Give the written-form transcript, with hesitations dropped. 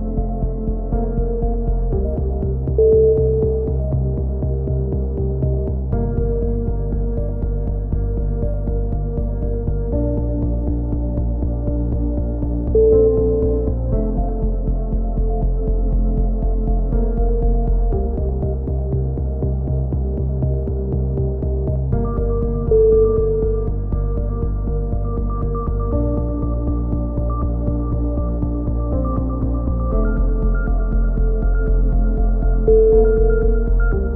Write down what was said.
(no speech)